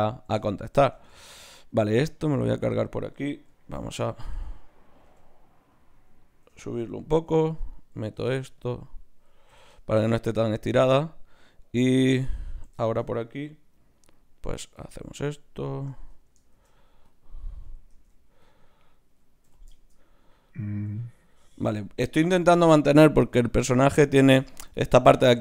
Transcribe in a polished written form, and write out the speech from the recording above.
a contestar. Vale, esto me lo voy a cargar por aquí. Vamos a subirlo un poco. Meto esto para que no esté tan estirada. Y ahora por aquí, pues hacemos esto. Vale, estoy intentando mantener porque el personaje tiene esta parte de aquí.